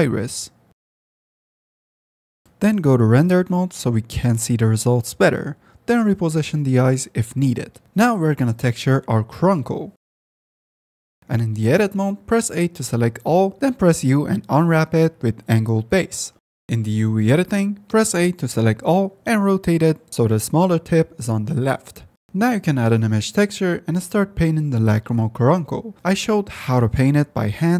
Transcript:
iris. Then go to rendered mode so we can see the results better. Then reposition the eyes if needed. Now we're gonna texture our Krunko. And in the edit mode, press A to select all, then press U and unwrap it with angled base. In the UV editing, press A to select all and rotate it so the smaller tip is on the left. Now you can add an image texture and start painting the Lacrimal Krunko. I showed how to paint it by hand